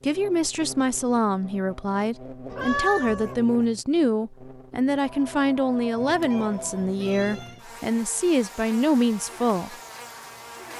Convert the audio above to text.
"Give your mistress my salam," he replied, "and tell her that the moon is new, and that I can find only 11 months in the year, and the sea is by no means full."